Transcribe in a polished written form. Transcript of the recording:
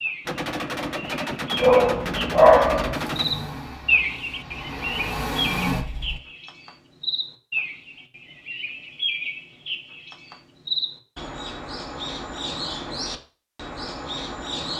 (no speech)